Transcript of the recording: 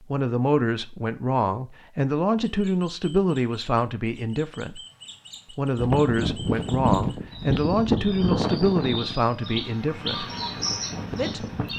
One of the motors went wrong, and the longitudinal stability was found to be indifferent. One of the motors went wrong, and the longitudinal stability was found to be indifferent.